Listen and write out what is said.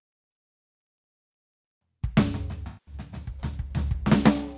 (no speech)